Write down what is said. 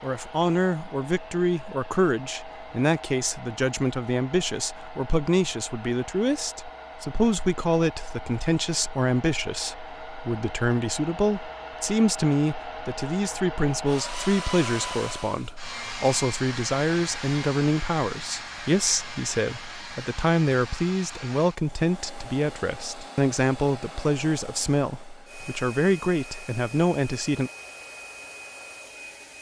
or if honor, or victory, or courage, in that case the judgment of the ambitious or pugnacious would be the truest? Suppose we call it the contentious or ambitious. Would the term be suitable? It seems to me that to these three principles 3 pleasures correspond, also 3 desires and governing powers. Yes, he said, at the time they are pleased and well content to be at rest. An example, the pleasures of smell, which are very great and have no antecedent